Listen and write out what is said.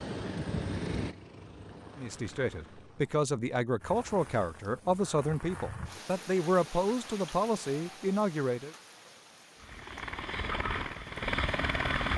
Amnesty stated, because of the agricultural character of the Southern people, that they were opposed to the policy inaugurated